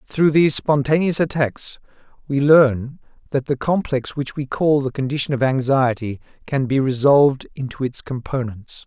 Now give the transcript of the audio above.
Through these spontaneous attacks, we learn that the complex which we call the condition of anxiety can be resolved into its components.